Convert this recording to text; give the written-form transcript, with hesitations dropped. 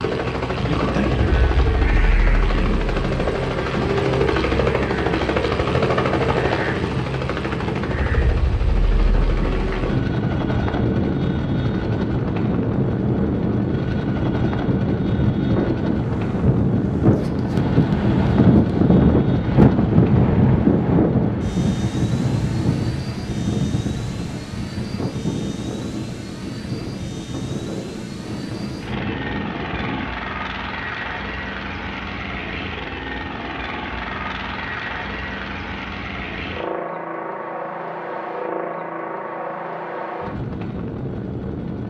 (no speech)